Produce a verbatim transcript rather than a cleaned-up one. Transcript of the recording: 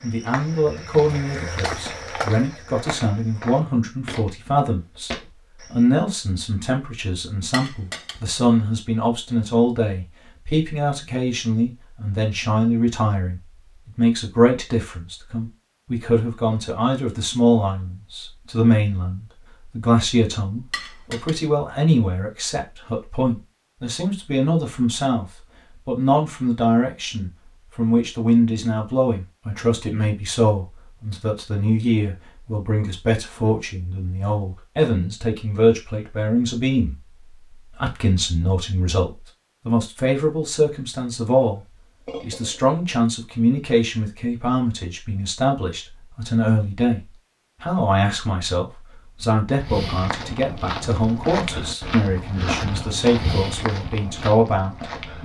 and the angle at the corner near the cliffs, Rennick got a sounding of one hundred forty fathoms. On Nelson some temperatures and sample. The sun has been obstinate all day, peeping out occasionally and then shyly retiring. It makes a great difference to come. We could have gone to either of the small islands, to the mainland, the Glacier Tongue, or pretty well anywhere except Hut Point. There seems to be another from south, but none from the direction from which the wind is now blowing. I trust it may be so, and that the new year will bring us better fortune than the old. Evans taking verge plate bearings abeam. Atkinson noting result. The most favourable circumstance of all is the strong chance of communication with Cape Armitage being established at an early day. How, I ask myself, was our depot party to get back to home quarters? In ordinary conditions, the safe course would have been to go about